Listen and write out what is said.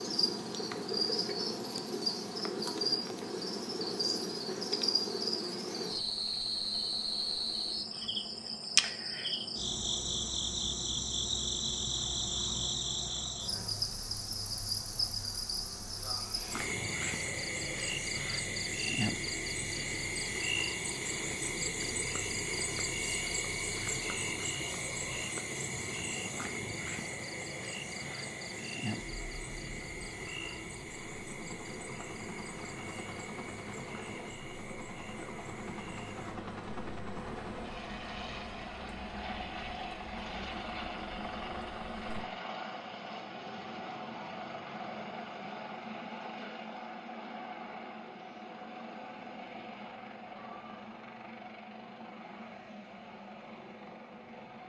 (no speech)